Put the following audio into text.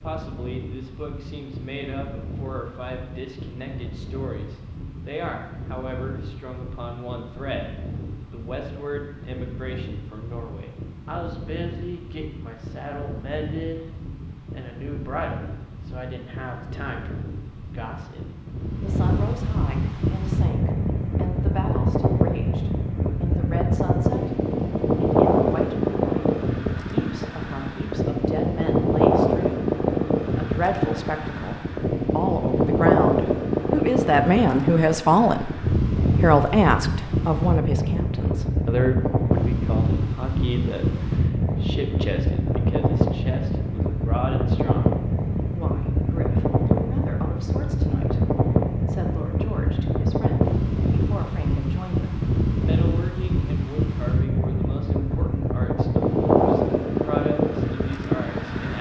Possibly, this book seems made up of 4 or 5 disconnected stories. They are, however, strung upon one thread, the westward immigration from Norway. I was busy getting my saddle mended and a new bridle, so I didn't have time for gossip. The sun rose high and sank, and the battle still raged. In the red sunset, and in the white moonlight, heaps upon heaps of dead men lay strewn. A dreadful spectacle, all over the ground. Who is that man who has fallen? Harold asked of one of his captains. Another would be called Haki the ship-chested, because his chest was broad and strong. Why, Griff, you're rather out of sorts tonight, said Lord George to his friend, before Frank had joined them. Metalworking and wood carving were the most important arts to forge the products of these arts.